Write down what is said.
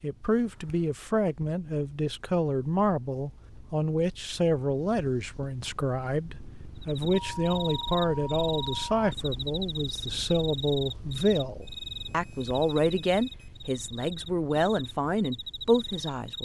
It proved to be a fragment of discolored marble on which several letters were inscribed, of which the only part at all decipherable was the syllable vil. Jack was all right again. His legs were well and fine, and both his eyes were